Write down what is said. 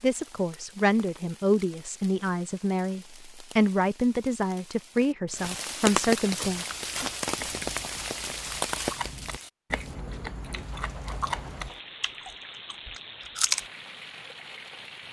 This, of course, rendered him odious in the eyes of Mary, and ripened the desire to free herself from circumstance.